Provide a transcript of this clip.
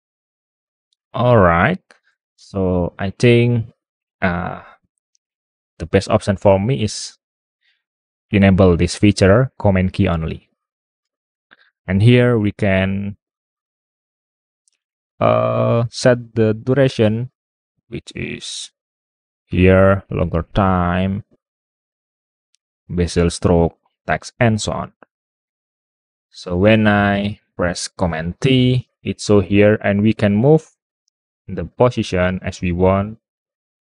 All right. So I think uh, the best option for me is enable this feature command key only. And here we can set the duration, which is here longer time, bezel stroke, text, and so on. So when I press Command T, it shows here, and we can move the position as we want.